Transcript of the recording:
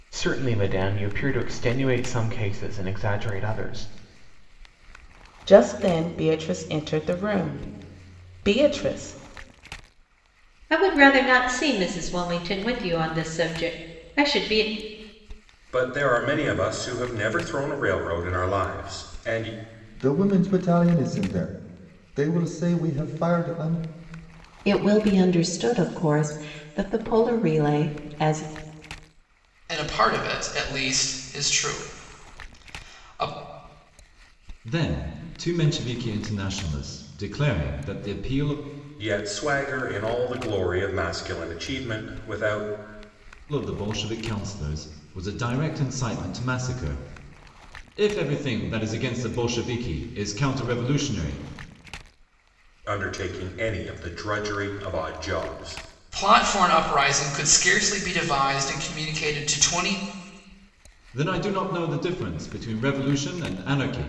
Certainly, madame, you appear to extenuate some cases and exaggerate others. Just then, Beatrice entered the room. Beatrice! I would rather not see Mrs. Wilmington with you on this subject. I should be... But there are many of us who have never thrown a railroad in our lives, and... The women's battalion is in there. They will say we have fired on... It will be understood, of course, that the polar relay, as... And a part of it, at least, is true. Then, two Mensheviki internationalists declaring that the appeal of... Yet swagger in all the glory of masculine achievement without... of the Bolshevik councillors was a direct incitement to massacre. If everything that is against the Bolsheviki is counter-revolutionary, undertaking any of the drudgery of odd jobs. Plot for an uprising could scarcely be devised and communicated to 20... Then I do not know the difference between revolution and anarchy.